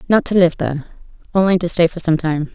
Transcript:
Not to live there, only to stay for some time.